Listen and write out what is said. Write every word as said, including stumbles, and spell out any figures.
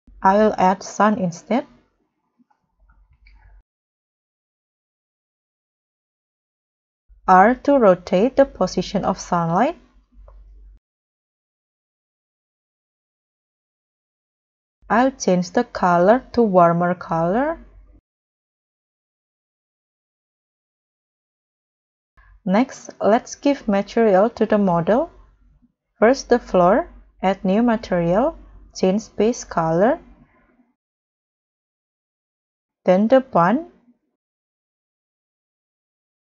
I'll add sun instead. R to rotate the position of sunlight. I'll change the color to warmer color. Next, let's give material to the model. First the floor, add new material, change base color. Then the bun.